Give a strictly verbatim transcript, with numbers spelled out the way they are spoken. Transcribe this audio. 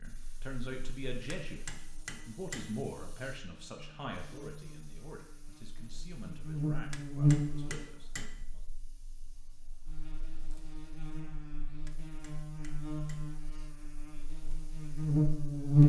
turns out to be a Jesuit, and what is more, a person of such high authority in the order that his concealment of his rank while he was with us.